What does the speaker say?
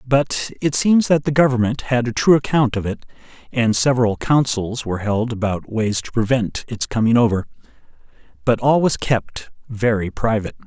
But it seems that the government had a true account of it, and several councils were held about ways to prevent its coming over. But all was kept very private.